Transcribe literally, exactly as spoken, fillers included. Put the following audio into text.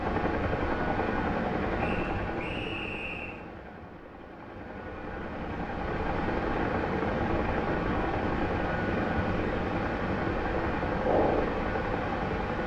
(no speech)